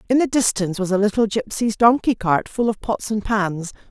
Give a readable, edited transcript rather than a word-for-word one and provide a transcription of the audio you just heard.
In the distance was a little gypsy's donkey cart full of pots and pans,